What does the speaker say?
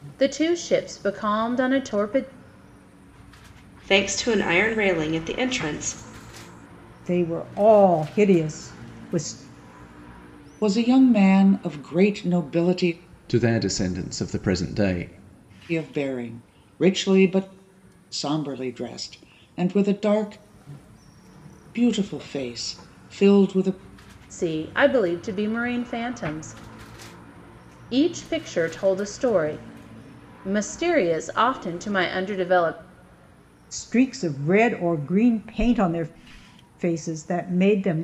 The two ships becalmed on a torpid. Thanks to an iron railing at the entrance. They were all hideous. Was a young man of great nobility to their descendants of the present day, of bearing, richly but somberly dressed, and with a dark, beautiful face filled with I believe to be marine phantoms. Each picture told a story, mysterious often to my underdeveloped. Streaks of red or green paint on their faces that made them